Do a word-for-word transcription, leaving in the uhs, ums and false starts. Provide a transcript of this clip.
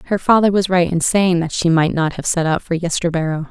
Her father was right in saying that she might not have set out for Yesterbarrow.